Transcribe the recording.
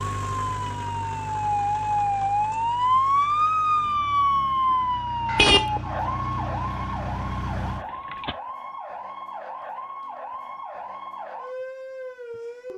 (no speech)